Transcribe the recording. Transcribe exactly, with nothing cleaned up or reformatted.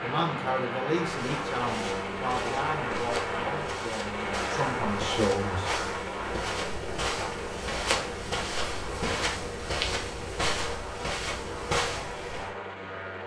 The man carried a valise in each arm, while behind him walked a trunk on his shoulders.